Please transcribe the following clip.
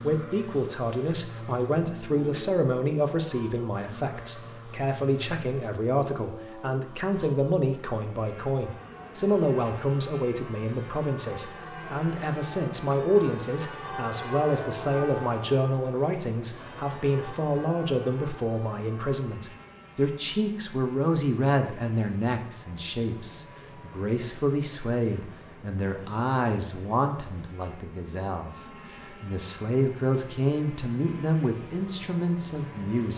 With equal tardiness, I went through the ceremony of receiving my effects, carefully checking every article, and counting the money coin by coin. Similar welcomes awaited me in the provinces, and ever since my audiences, as well as the sale of my journal and writings, have been far larger than before my imprisonment. Their cheeks were rosy red, and their necks and shapes gracefully swayed, and their eyes wantoned like the gazelles. And the slave girls came to meet them with instruments of music.